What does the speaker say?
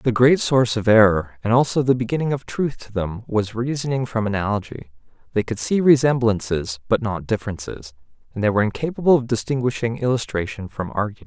The great source of error, and also the beginning of truth to them, was reasoning from analogy. They could see resemblances, but not differences, and they were incapable of distinguishing illustration from argument.